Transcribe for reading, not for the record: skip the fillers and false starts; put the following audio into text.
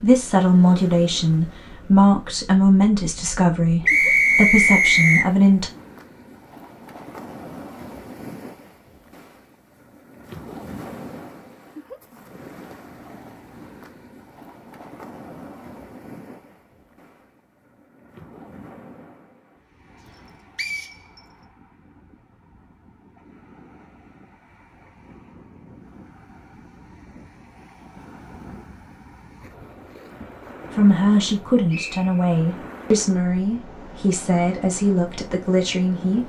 This subtle modulation marked a momentous discovery, the perception of an From her she couldn't turn away. "Rosemary," he said as he looked at the glittering heap.